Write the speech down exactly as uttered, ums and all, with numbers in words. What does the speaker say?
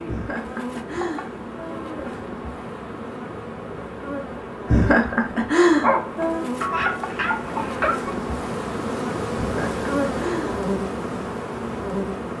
(no speech)